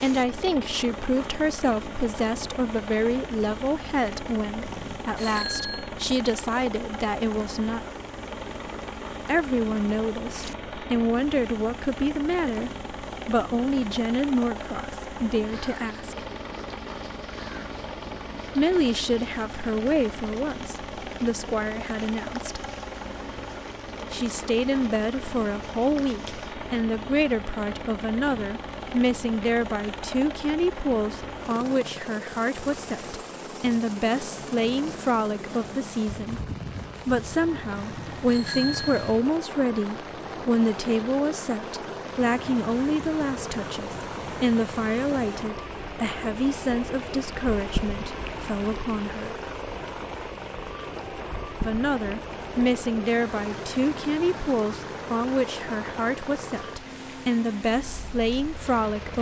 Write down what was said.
and I think she proved herself possessed of a very level head when, at last, she decided that it was not. Everyone noticed, and wondered what could be the matter, but only Janet Norcross dared to ask. Milly should have her way for once, the Squire had announced. She stayed in bed for a whole week, and the greater part of another, missing thereby 2 candy pulls on which her heart was set, and the best sleighing frolic of the season. But somehow, when things were almost ready, when the table was set, lacking only the last touches, and the fire lighted, a heavy sense of discouragement fell upon her. Another, missing thereby 2 candy pulls on which her heart was set, and the best sleighing frolic